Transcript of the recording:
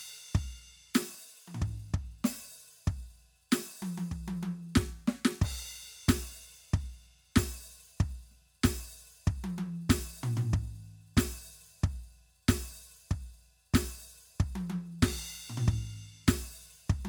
(no speech)